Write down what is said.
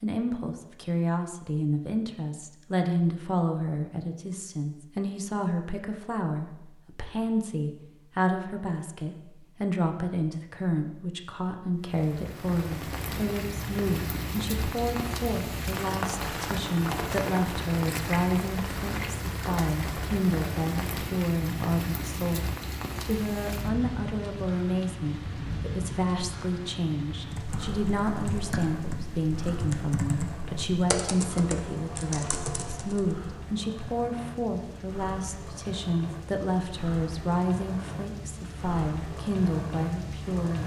An impulse of curiosity and of interest led him to follow her at a distance, and he saw her pick a flower, a pansy, out of her basket and drop it into the current, which caught and carried it forward. Her lips moved, and she poured forth the last petition that left her as rising flames of fire, kindled by her pure and ardent soul. To her unutterable amazement, it was vastly changed. She did not understand what was being taken from her, but she wept in sympathy with the rest. Moved, and she poured forth her last petition that left her as rising flakes of fire, kindled by her pure